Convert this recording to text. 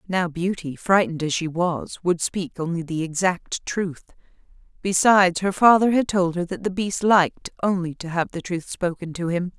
Now Beauty, frightened as she was, would speak only the exact truth. Besides, her father had told her that the beast liked only to have the truth spoken to him.